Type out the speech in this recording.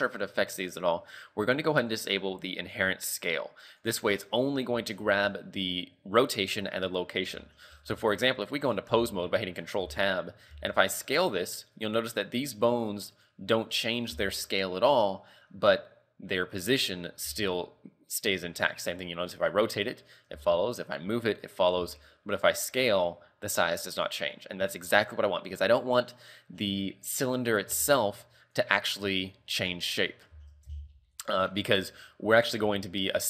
sure if it affects these at all, we're going to go ahead and disable the inherent scale. This way it's only going to grab the rotation and the location. So for example, if we go into pose mode by hitting Control Tab, and if I scale this, you'll notice that these bones don't change their scale at all, but their position still stays intact. Same thing, you notice if I rotate it, it follows. If I move it, it follows. But if I scale, the size does not change. And that's exactly what I want, because I don't want the cylinder itself to actually change shape. Because we're actually going to be